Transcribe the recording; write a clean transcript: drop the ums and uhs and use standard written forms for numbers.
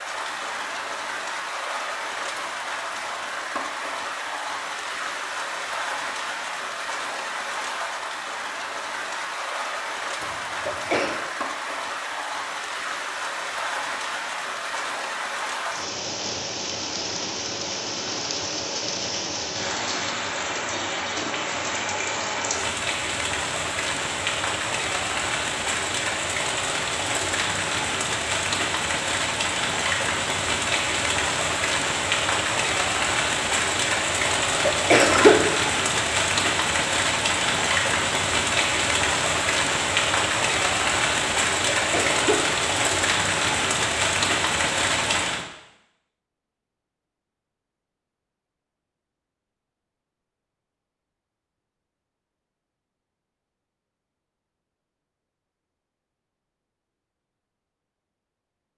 (no speech)